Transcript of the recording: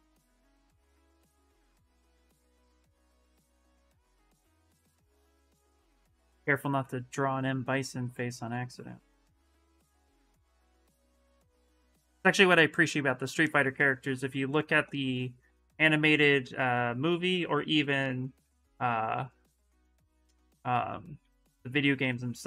Careful not to draw an M. Bison face on accident. Actually, what I appreciate about the Street Fighter characters, if you look at the animated movie or even the video games themselves,